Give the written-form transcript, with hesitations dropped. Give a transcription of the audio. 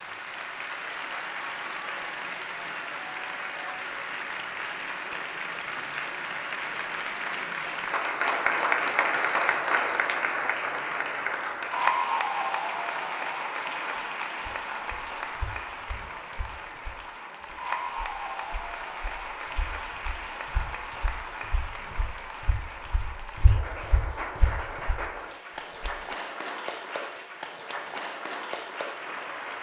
(no speech)